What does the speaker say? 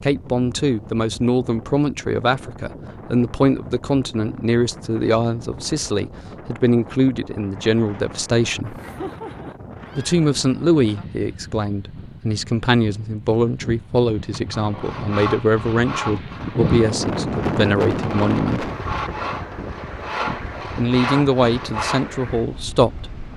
Cape Bon too, the most northern promontory of Africa and the point of the continent nearest to the islands of Sicily, had been included in the general devastation. "The tomb of St. Louis," he exclaimed, and his companions involuntarily followed his example and made a reverential obeisance to the venerated monument. And leading the way to the central hall, stopped,